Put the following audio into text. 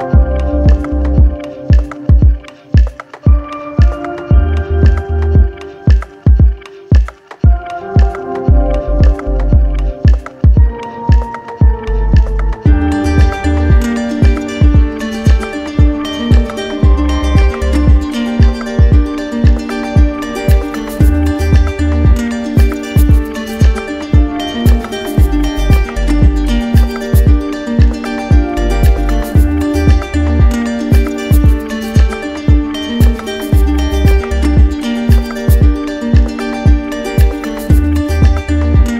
(no speech)